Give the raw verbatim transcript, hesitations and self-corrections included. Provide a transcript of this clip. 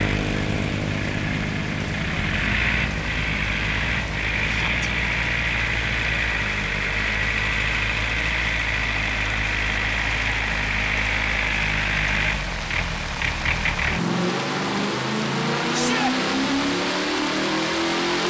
(no speech)